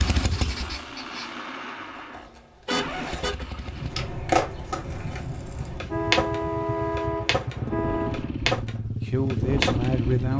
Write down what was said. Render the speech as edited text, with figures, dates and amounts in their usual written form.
Kill this lad without